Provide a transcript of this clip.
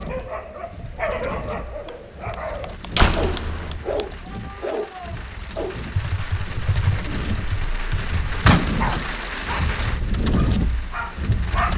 (no speech)